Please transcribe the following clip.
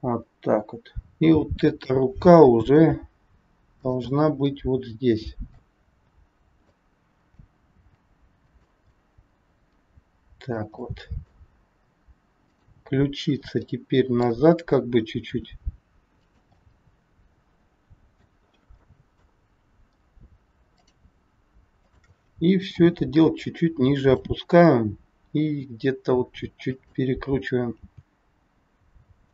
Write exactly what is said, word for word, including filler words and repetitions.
Вот так вот. И вот эта рука уже должна быть вот здесь. Так вот. Ключица теперь назад как бы чуть-чуть. И все это дело чуть-чуть ниже опускаем. И где-то вот чуть-чуть перекручиваем.